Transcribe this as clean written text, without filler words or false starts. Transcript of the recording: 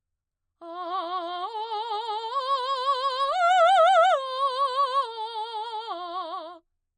(no speech)